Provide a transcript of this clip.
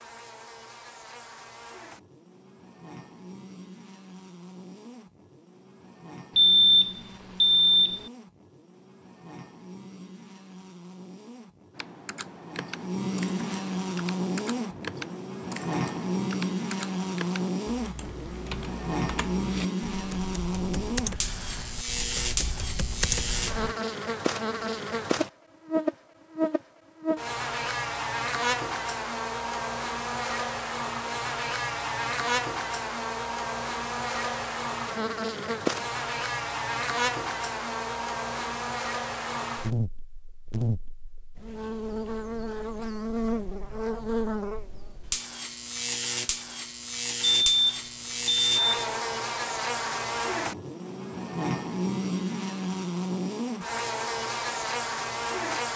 (no speech)